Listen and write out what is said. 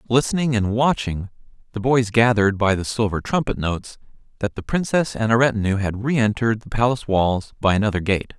Listening and watching, the boys gathered by the silver trumpet notes that the princess and her retinue had re-entered the palace walls by another gate.